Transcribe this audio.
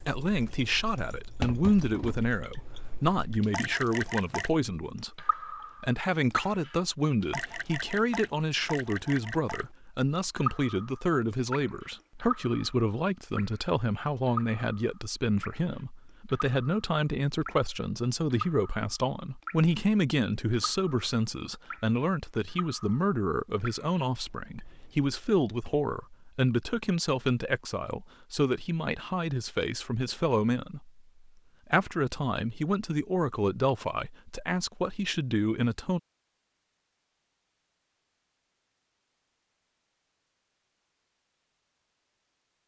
At length he shot at it and wounded it with an arrow, not, you may be sure, with one of the poisoned ones. And having caught it thus wounded, he carried it on his shoulder to his brother, and thus completed the third of his labors. Hercules would have liked them to tell him how long they had yet to spend for him, but they had no time to answer questions, and so the hero passed on. When he came again to his sober senses, and learnt that he was the murderer of his own offspring, he was filled with horror, and betook himself into exile, so that he might hide his face from his fellow men. After a time he went to the oracle at Delphi to ask what he should do in atonement.